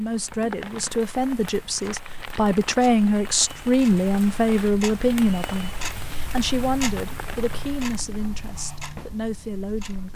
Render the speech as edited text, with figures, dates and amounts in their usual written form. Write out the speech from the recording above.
most dreaded was to offend the gypsies by betraying her extremely unfavourable opinion of them, and she wondered, with a keenness of interest that no theologian